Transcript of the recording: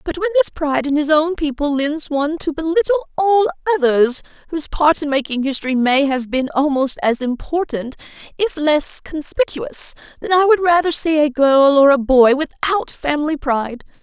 But when there's pride in his own people lends one to belittle all others whose part in making history may have been almost as important, if less conspicuous, then I would rather see a girl or a boy without family pride